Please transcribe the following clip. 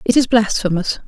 It is blasphemous.